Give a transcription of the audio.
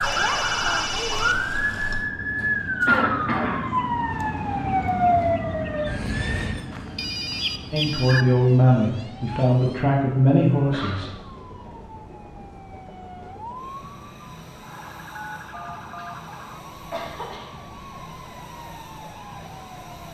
Toward the old manor, he found the track of many horses.